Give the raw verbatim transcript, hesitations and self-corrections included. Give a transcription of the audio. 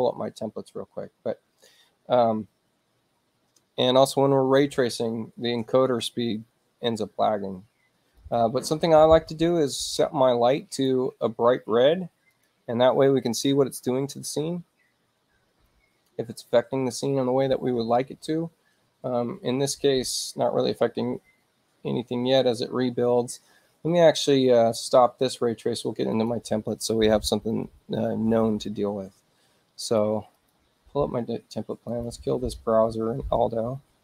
pull up my templates real quick. But um, and also when we're ray tracing, the encoder speed ends up lagging. Uh, but something I like to do is set my light to a bright red, and that way we can see what it's doing to the scene, if it's affecting the scene in the way that we would like it to. Um, in this case, not really affecting anything yet as it rebuilds. Let me actually uh, stop this ray trace. We'll get into my template so we have something uh, known to deal with. So pull up my template plan. Let's kill this browser in Aldo.